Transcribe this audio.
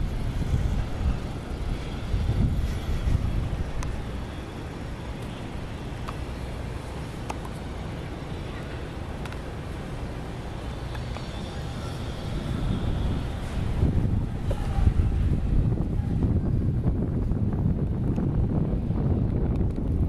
(no speech)